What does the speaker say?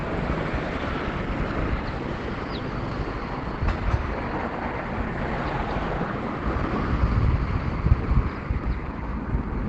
(no speech)